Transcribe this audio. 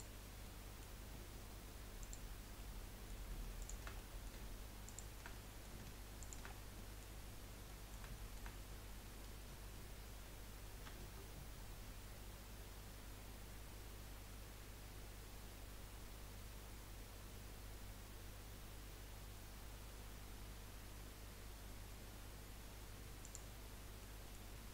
(no speech)